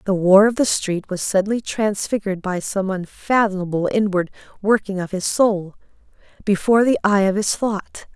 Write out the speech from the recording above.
The war of the street was suddenly transfigured by some unfathomable inward working of his soul, before the eye of his thought.